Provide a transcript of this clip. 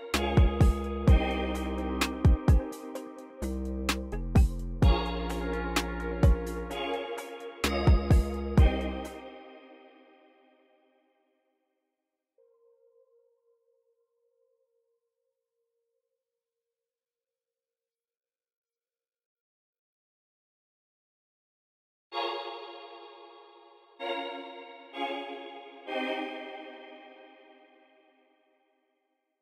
(no speech)